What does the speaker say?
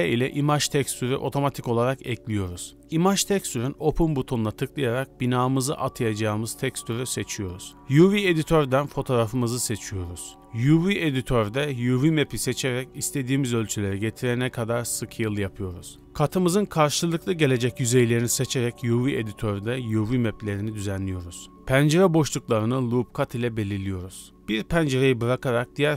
ile imaj tekstürü otomatik olarak ekliyoruz. İmaj tekstürün Open butonuna tıklayarak binamızı atayacağımız tekstürü seçiyoruz. UV editörden fotoğrafımızı seçiyoruz. UV editörde UV map'i seçerek istediğimiz ölçüleri getirene kadar scale yapıyoruz. Katımızın karşılıklı gelecek yüzeylerini seçerek UV editörde UV map'lerini düzenliyoruz. Pencere boşluklarını loop cut ile belirliyoruz. Bir pencereyi bırakarak diğer